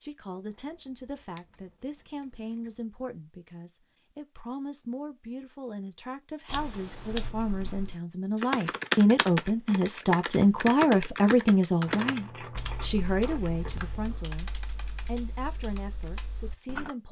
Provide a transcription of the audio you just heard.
She called attention to the fact that this campaign was important because it promised more beautiful and attractive houses for the farmers and townsmen alike. Seeing it open, and has stopped to inquire if everything is all right. She hurried away to the front door, and after an effort succeeded in